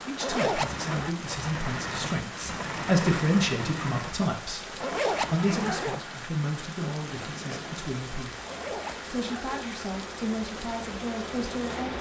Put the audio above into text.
Each type has its own weaknesses and positive strengths, as differentiated from other types, and these are responsible for most of the moral differences between the people. So she finds herself in those who pass a door close to her head?